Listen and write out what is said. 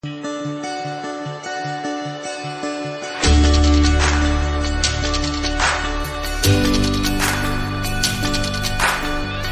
(no speech)